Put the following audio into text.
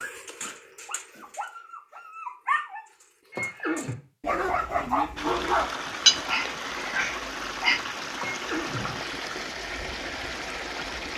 (no speech)